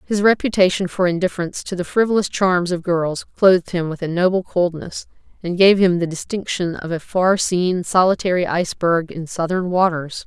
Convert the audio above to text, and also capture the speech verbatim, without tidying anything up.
His reputation for indifference to the frivolous charms of girls clothed him with a noble coldness, and gave him the distinction of a far-seen, solitary iceberg in southern waters.